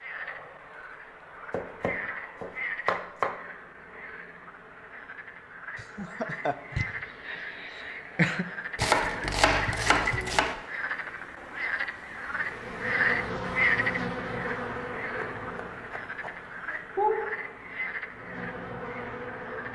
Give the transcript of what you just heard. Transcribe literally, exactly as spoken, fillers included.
(no speech)